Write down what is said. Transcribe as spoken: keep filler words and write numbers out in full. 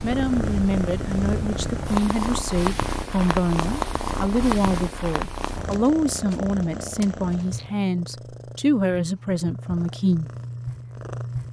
Madame remembered a note which the Queen had received from Bona a little while before, along with some ornaments sent by his hands to her as a present from the King.